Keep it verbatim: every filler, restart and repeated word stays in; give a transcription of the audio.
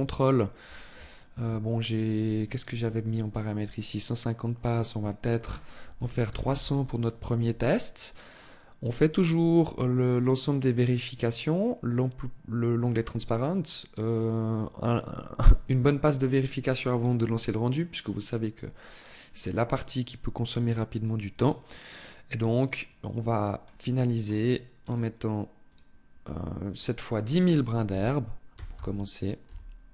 contrôle. Euh, bon, j'ai qu'est-ce que j'avais mis en paramètre ici? cent cinquante passes, on va peut-être en faire trois cents pour notre premier test. On fait toujours l'ensemble le, des vérifications, l'onglet transparent, euh, un, une bonne passe de vérification avant de lancer le rendu, puisque vous savez que c'est la partie qui peut consommer rapidement du temps. Et donc, on va finaliser en mettant euh, cette fois dix mille brins d'herbe pour commencer.